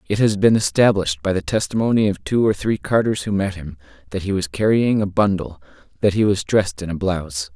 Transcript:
It has been established by the testimony of 2 or 3 carters who met him that he was carrying a bundle, that he was dressed in a blouse,